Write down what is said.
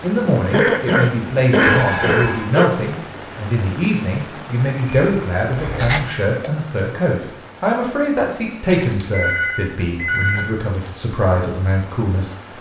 In the morning, it may be blazing hot and will be melting, and in the evening, you may be very glad of a flannel shirt and a fur coat. "I am afraid that seat's taken, sir," said B, when he had recovered his surprise at the man's coolness.